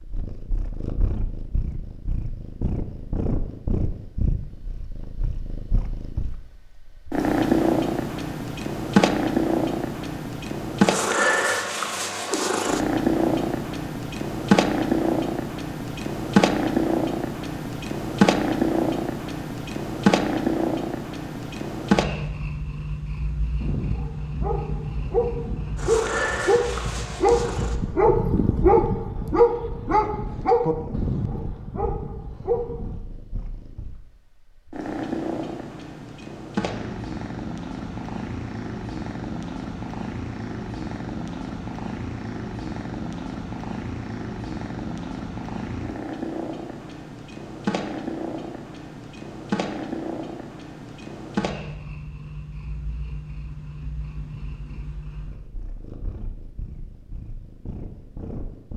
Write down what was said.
(no speech)